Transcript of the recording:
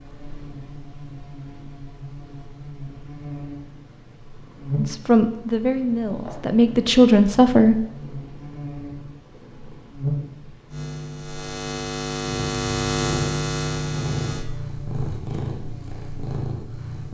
From the very mills that make the children suffer.